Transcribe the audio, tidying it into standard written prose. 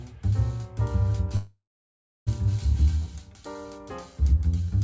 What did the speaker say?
(no speech)